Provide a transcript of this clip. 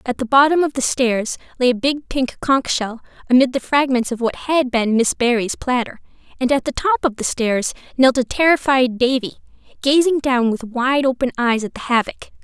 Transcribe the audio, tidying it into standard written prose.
At the bottom of the stairs lay a big pink conch shell amid the fragments of what had been Miss Barry's platter, and at the top of the stairs knelt a terrified Davy, gazing down with wide-open eyes at the havoc.